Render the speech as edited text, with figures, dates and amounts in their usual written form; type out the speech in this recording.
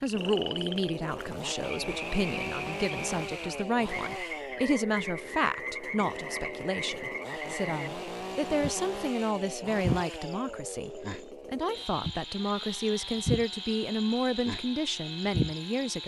As a rule, the immediate outcome shows which opinion on a given subject is the right one. It is a matter of fact, not of speculation, said I. That there is something in all this very like democracy. And I thought that democracy was considered to be in a moribund condition many, many years ago.